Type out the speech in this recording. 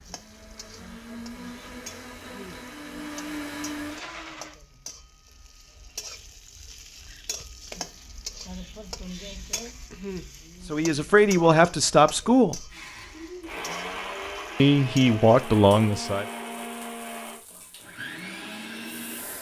So he is afraid he will have to stop school. He walked along the side.